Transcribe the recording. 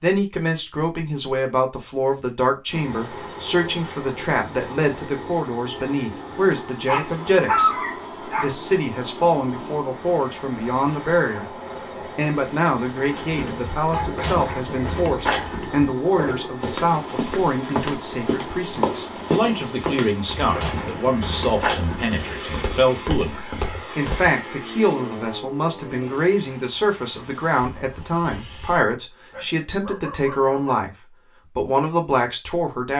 Then he commenced groping his way about the floor of the dark chamber, searching for the trap that led to the corridors beneath. "Where is the Jeddak of Jeddaks? This city has fallen before the hordes from beyond the barrier, and but now the great gate of the palace itself has been forced, and the warriors of the south are pouring into its sacred precincts." The light of the clearing sky, at once soft and penetrating, fell full on him. In fact, the keel of the vessel must have been grazing the surface of the ground at the time. Pirates, she attempted to take her own life, but one of the blacks tore her down.